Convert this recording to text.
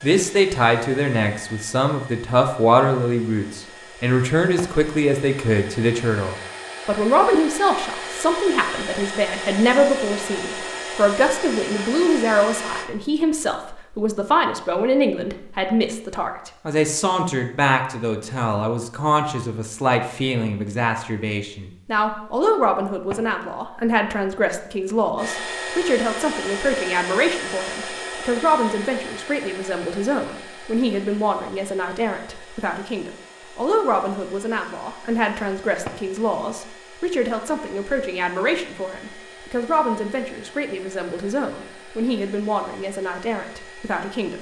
This they tied to their necks with some of the tough water lily roots, and returned as quickly as they could to the turtle. But when Robin himself shot, something happened that his band had never before seen. For a gust of wind blew his arrow aside, and he himself, who was the finest bowman in England, had missed the target. As I sauntered back to the hotel, I was conscious of a slight feeling of exacerbation. Now, although Robin Hood was an outlaw, and had transgressed the king's laws, Richard held something approaching admiration for him, because Robin's adventures greatly resembled his own, when he had been wandering as a knight-errant, without a kingdom. Although Robin Hood was an outlaw, and had transgressed the king's laws, Richard held something approaching admiration for him, because Robin's adventures greatly resembled his own, when he had been wandering as a knight-errant, without a kingdom.